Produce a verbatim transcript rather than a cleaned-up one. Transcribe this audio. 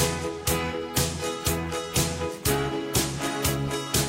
(no speech)